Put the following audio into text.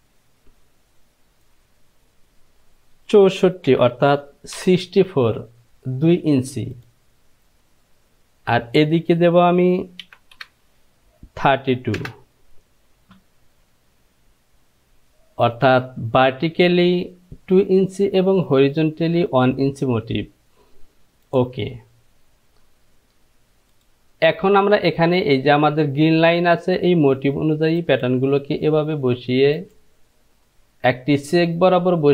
64 অর্থাৎ 64 2 ইঞ্চি আর এদিকে দেব আমি 32 অর্থাৎ ভার্টিক্যালি 2 ইঞ্চি এবং হরিজন্টালি 1 ইঞ্চি মোটিভ ওকে এখন আমরা এখানে এই যে আমাদের গ্রিন লাইন আছে এই মোটিভ অনুযায়ী প্যাটার্নগুলোকে এভাবে বসিয়ে একটি চেক বরাবর